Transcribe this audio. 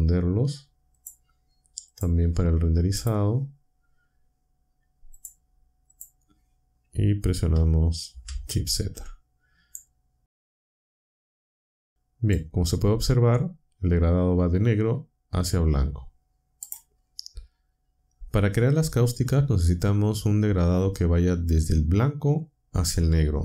Esconderlos. También para el renderizado. Y presionamos Shift Z. Bien, como se puede observar, el degradado va de negro hacia blanco. Para crear las cáusticas necesitamos un degradado que vaya desde el blanco hacia el negro.